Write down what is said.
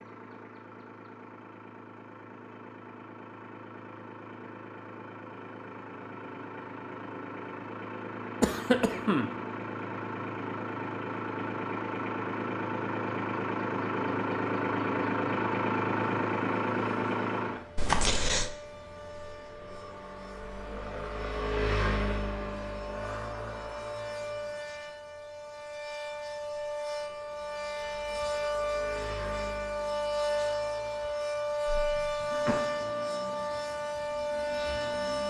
(no speech)